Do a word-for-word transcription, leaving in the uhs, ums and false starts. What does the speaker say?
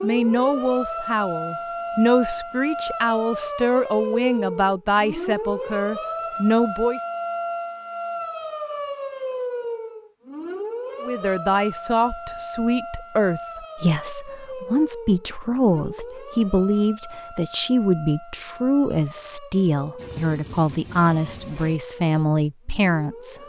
May no wolf howl, no screech owl stir a wing about thy sepulchre, no boisterous wither thy soft, sweet earth. Yes, once betrothed, he believed that she would be true as steel. He heard her call the honest Brace family parents.